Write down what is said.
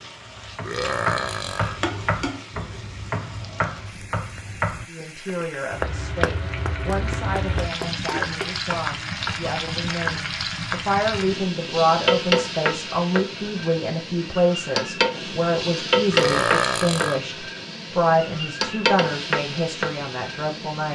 The interior of the steak. One side of it was fattened with broth, the other remained. The fire leaving the broad open space only feebly in a few places, where it was easily extinguished. Bride and his 2 gunners made history on that dreadful night.